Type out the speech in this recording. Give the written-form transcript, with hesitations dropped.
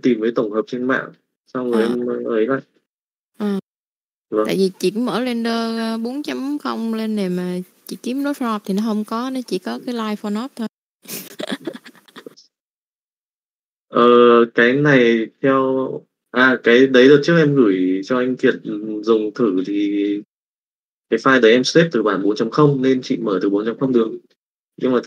tìm cái tổng hợp trên mạng xong rồi em ấy lại. Vâng. Tại vì chị cũng mở Blender 4.0 lên này mà chị kiếm đối for thì nó không có, nó chỉ có cái line for not thôi. Cái này theo cái đấy đợt trước em gửi cho anh Kiệt dùng thử thì cái file đấy em xếp từ bản 4.0 nên chị mở từ 4.0 được. Nhưng mà